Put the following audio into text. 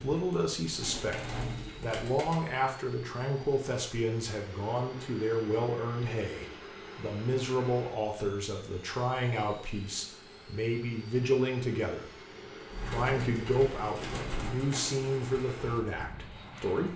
Little does he suspect that long after the tranquil thespians have gone to their well-earned hay, the miserable authors of the trying out piece may be vigiling together, trying to dope out a new scene for the third act. Story?